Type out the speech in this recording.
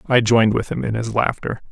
I joined with him in his laughter.